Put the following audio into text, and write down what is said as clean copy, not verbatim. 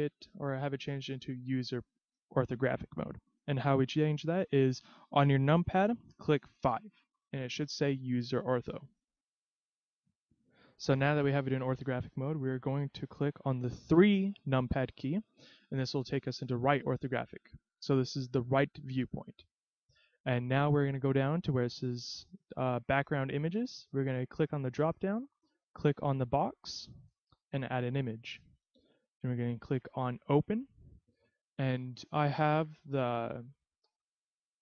it or have it changed into user orthographic mode. And how we change that is on your numpad, click 5, and it should say user ortho. So now that we have it in orthographic mode, we're going to click on the 3 numpad key, and this will take us into right orthographic. So this is the right viewpoint. And now we're going to go down to where it says background images. We're going to click on the drop down, click on the box, and add an image. And we're going to click on open. And I have the